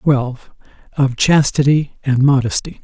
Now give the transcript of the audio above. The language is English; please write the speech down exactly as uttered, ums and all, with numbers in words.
twelve. Of chastity and modesty.